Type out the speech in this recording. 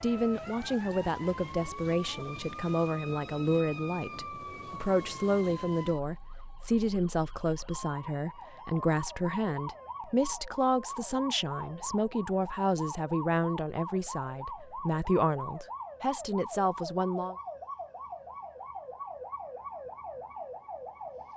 Stephen, watching her with that look of desperation which had come over him like a lurid light, approached slowly from the door, seated himself close beside her, and grasped her hand. Mist clogs the sunshine, smoky dwarf houses have we round on every side. Matthew Arnold. Heston itself was one long...